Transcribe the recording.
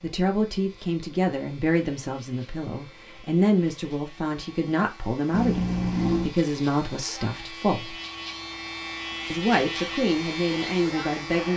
The terrible teeth came together and buried themselves in the pillow, and then Mr. Wolf found he could not pull them out again, because his mouth was stuffed full. His wife, the Queen, had made him angry by begging